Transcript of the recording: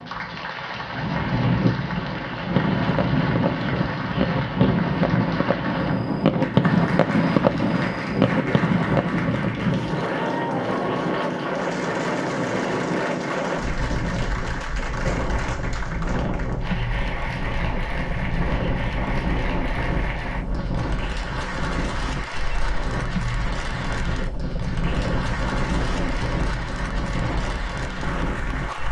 (no speech)